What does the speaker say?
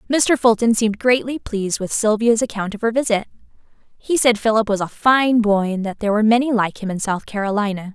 Mr. Fulton seemed greatly pleased with Sylvia's account of her visit. He said Philip was a fine boy and that there were many like him in South Carolina.